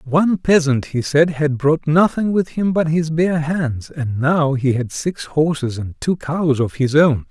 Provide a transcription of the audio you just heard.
One peasant, he said, had brought nothing with him but his bare hands, and now he had 6 horses and 2 cows of his own.